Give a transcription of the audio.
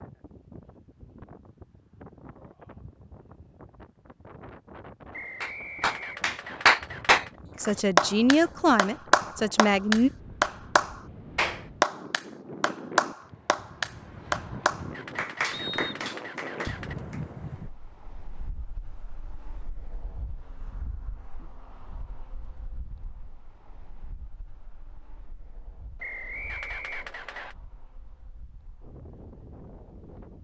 Such a genial climate, such magnificent.